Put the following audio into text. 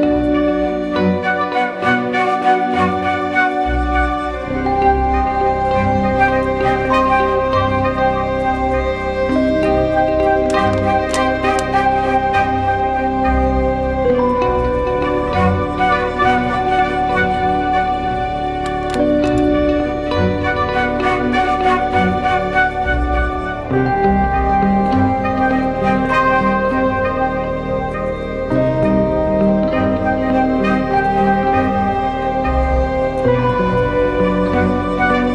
(no speech)